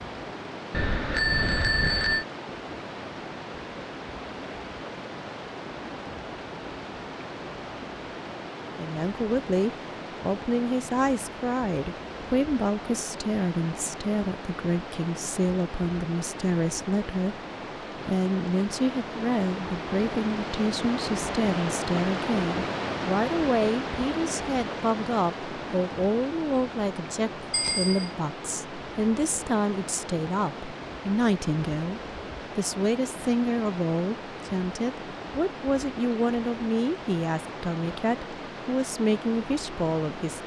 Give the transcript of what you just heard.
And Uncle Wiggily, opening his eyes, cried. Queen Balkis stared and stared at the Great King's seal upon the mysterious letter, and when she had read the great invitation, she stared and stared again. Right away, Peter's head popped up. It all looked like a jack in the box, and this time it stayed up. A nightingale, the sweetest singer of all, chanted. "What was it you wanted of me?" he asked Tommy Cat, who was making a fishbowl of his